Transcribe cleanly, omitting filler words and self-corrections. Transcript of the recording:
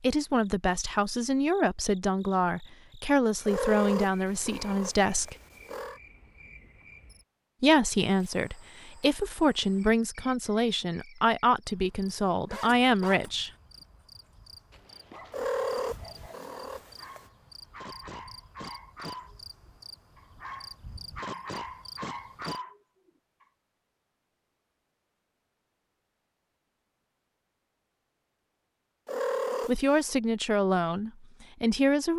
"It is one of the best houses in Europe," said Danglars, carelessly throwing down the receipt on his desk. "Yes," he answered. "If a fortune brings consolation, I ought to be consoled. I am rich." With your signature alone, and here is a